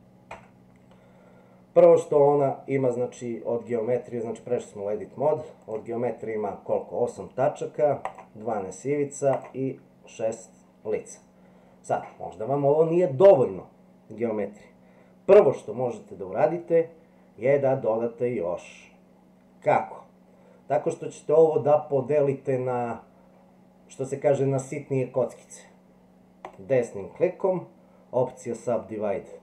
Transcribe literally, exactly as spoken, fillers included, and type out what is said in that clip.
Prvo što ona ima, znači, od geometrije, znači prešli smo u edit mod, od geometrije ima koliko? osam tačaka, dvanaest ivica i šest lica. Sad, možda vam ovo nije dovoljno geometrije. Prvo što možete da uradite je da dodate još. Kako? Tako što ćete ovo da podelite na, što se kaže, na sitnije kockice. Desnim klikom, opcija Subdivide